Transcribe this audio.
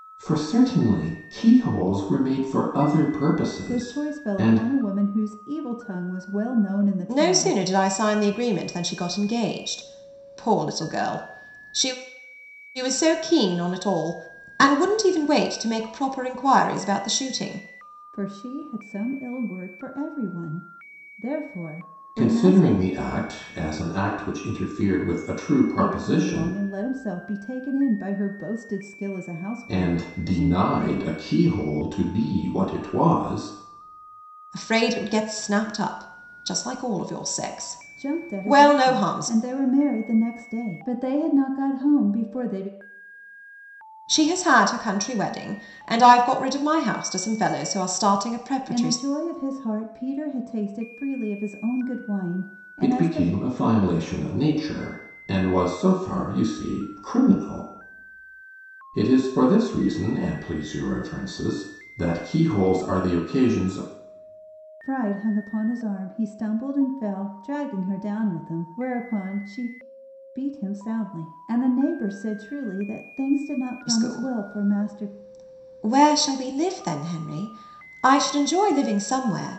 For certainly keyholes were made for other purposes. This choice fell upon a woman whose evil tongue was well known in the town. No sooner did I sign the agreement than she got engaged. Poor little girl. She was so keen on it all, and wouldn't even wait to make proper inquiries about the shooting. For she had some ill word for everyone. Therefore, considering the act as an act which interfered with a true proposition, and let himself be taken in by her boasted skill as a housewife, and denied a keyhole to be what it was, afraid it would get snapped up, just like all of your sex. Jumped at it. Well, no harms. And they were married the next day, but they had not got home before they... She has had her country wedding, and I've got rid of my house to some fellows who are starting a preparatory... In the joy of his heart, Peter had tasted freely of his own good wine. And it became a violation of nature, and was so far, you see, criminal. It is for this reason, and please your references, that keyholes are the occasions of... Pride hung upon his arm. He stumbled and fell, dragging her down with him, whereupon she beat him soundly, and the neighbours said truly that things did not promise well for Master... Where shall we live then, Henry? I should enjoy living somewhere,